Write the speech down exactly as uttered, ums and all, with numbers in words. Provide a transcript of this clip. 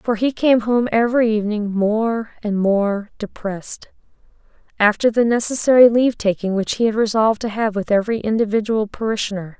for he came home every evening more and more depressed. After the necessary leave-taking which he had resolved to have with every individual parishioner,